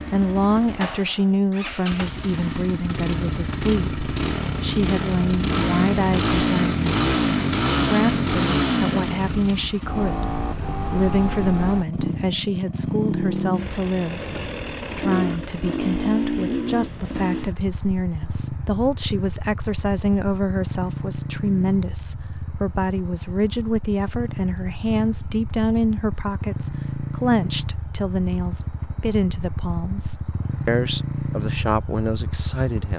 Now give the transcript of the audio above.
and long after she knew from his even breathing that he was asleep, she had lain wide-eyed beside him, grasping at what happiness she could, living for the moment as she had schooled herself to live, trying to be content with just the fact of his nearness. The hold she was exercising over herself was tremendous. Her body was rigid with the effort, and her hands, deep down in her pockets, clenched till the nails bit into the palms. The glares of the shop windows excited him.